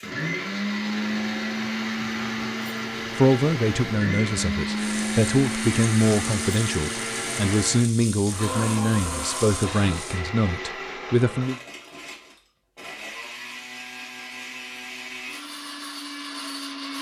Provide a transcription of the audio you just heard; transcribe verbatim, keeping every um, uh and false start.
For although they took no notice of it, their talk became more confidential, and was soon mingled with many names, both of rank and note, with a familiar...